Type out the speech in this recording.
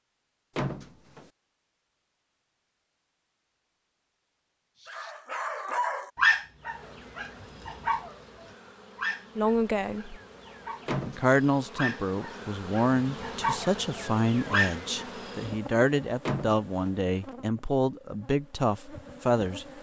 Long ago, The cardinal's temper was worn to such a fine edge that he darted at the dove one day and pulled a big tuft of feathers